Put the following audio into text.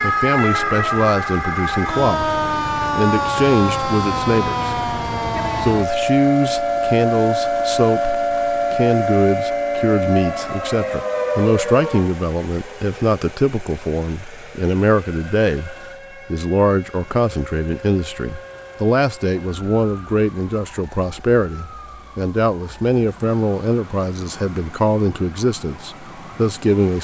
A family specialized in producing cloth, and exchanged with its neighbors. So with shoes, candles, soap, canned goods, cured meats, etc. The most striking development, if not the typical form, in America today is large or concentrated industry. The last state was one of great industrial prosperity, and doubtless many ephemeral enterprises had been called into existence, thus giving a